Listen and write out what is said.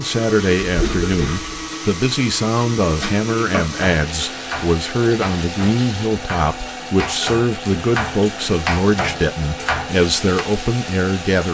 Saturday afternoon, the busy sound of hammer and adze was heard on the green hilltop which served the good folks of Nordstetten as their open-air gathering.